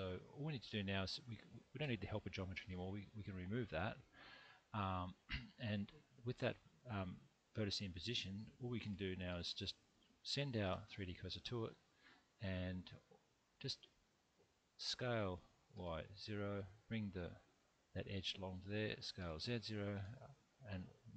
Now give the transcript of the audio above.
So all we need to do now is we don't need the helper geometry anymore. We can remove that, and with that vertex in position, all we can do now is just send our 3D cursor to it and just scale Y0, bring that edge along there, scale Z0, and